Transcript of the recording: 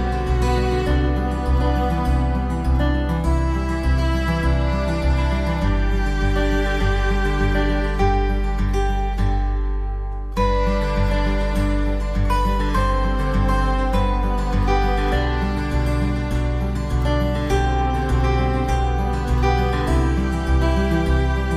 (no speech)